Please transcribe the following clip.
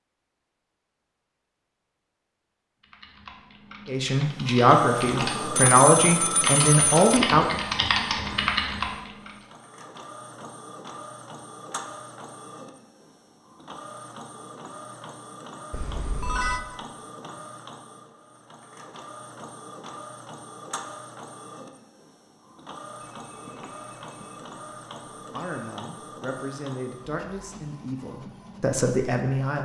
Geography, chronology, and in all the Ahriman represented darkness and evil. That's of the Ebony Island.